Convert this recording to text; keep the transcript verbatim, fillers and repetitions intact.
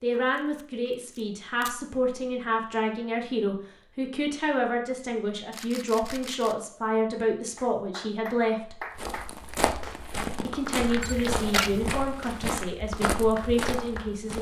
They ran with great speed, half supporting and half dragging our hero, who could, however, distinguish a few dropping shots fired about the spot which he had left. He continued to receive uniform courtesy as we cooperated in cases of